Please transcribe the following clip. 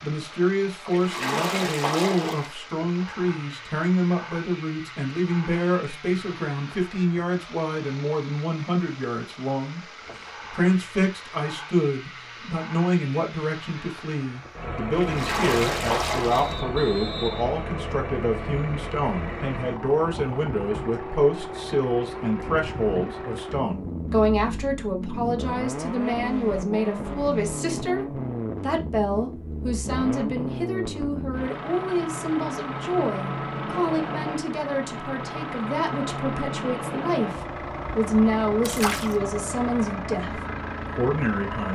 The mysterious force leveled a row of strong trees, tearing them up by the roots and leaving bare a space of ground 15 yards wide and more than 100 yards long. Transfixed, I stood, not knowing in what direction to flee. The buildings here, as throughout Peru, were all constructed of hewn stone, and had doors and windows with posts, sills, and thresholds of stone. Going after to apologize to the man who has made a fool of his sister? That bell, whose sounds had been hitherto heard only as symbols of joy, calling men together to partake of that which perpetuates life, was now listened to as a summons of death. Ordinary times